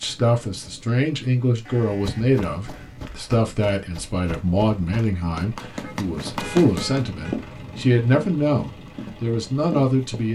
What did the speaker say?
stuff as The Strange English Girl was made of, stuff that, in spite of Maud Manningham, who was full of sentiment, she had never known. There was none other to be